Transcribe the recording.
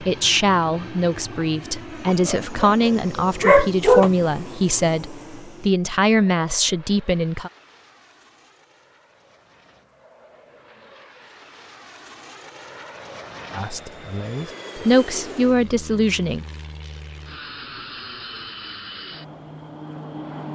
"It shall," Noakes breathed, and as if conning an oft-repeated formula, he said, "The entire mass should deepen in color." Asked Blaze. "Noakes, you are disillusioning."